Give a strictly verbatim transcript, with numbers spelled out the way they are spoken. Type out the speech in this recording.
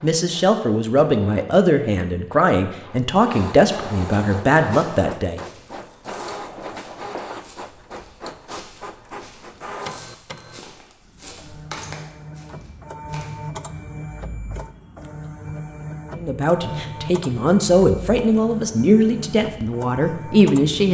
Missus Shelfer was rubbing my other hand and crying and talking desperately about her bad luck that day. About and taking on so and frightening all of us nearly to death in the water, even as she